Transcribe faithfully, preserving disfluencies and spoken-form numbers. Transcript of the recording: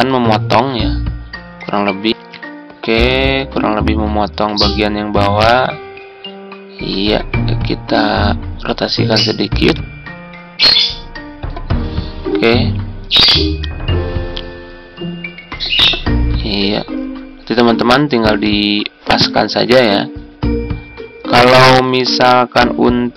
memotong ya, kurang lebih. Oke, kurang lebih memotong bagian yang bawah. Iya, kita rotasikan sedikit. Oke. Iya. Jadi teman-teman tinggal dipaskan saja ya. Kalau misalkan untuk